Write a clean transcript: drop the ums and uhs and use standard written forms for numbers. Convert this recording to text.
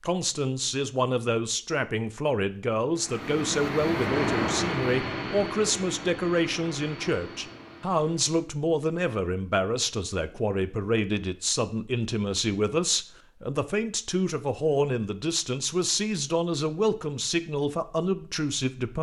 Constance is one of those strapping florid girls that go so well with autumn scenery or Christmas decorations in church. Hounds looked more than ever embarrassed as their quarry paraded its sudden intimacy with us, and the faint toot of a horn in the distance was seized on as a welcome signal for unobtrusive departure.